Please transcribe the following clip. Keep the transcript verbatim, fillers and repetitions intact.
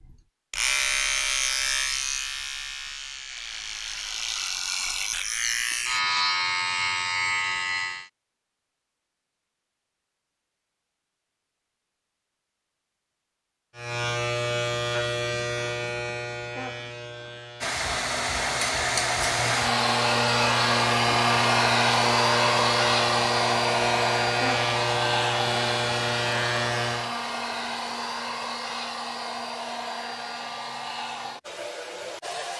(no speech)